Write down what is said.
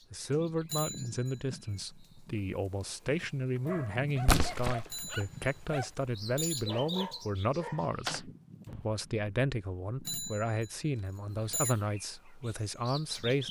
The silvered mountains in the distance. The almost stationary moon hanging in the sky. The cacti-studded valley below me were not of Mars. It was the identical one where I had seen him on those other nights, with his arms raised